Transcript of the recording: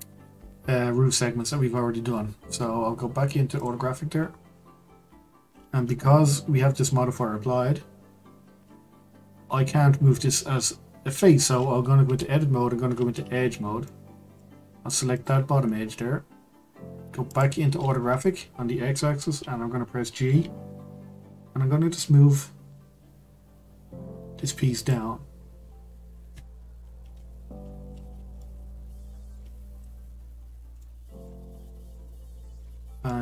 roof segments that we've already done. So I'll go back into AutoGraphic there. And because we have this modifier applied, I can't move this as a face. So I'm going to go into edit mode. I'm going to go into edge mode. I'll select that bottom edge there. Go back into AutoGraphic on the x-axis, and I'm going to press G. And I'm going to just move this piece down.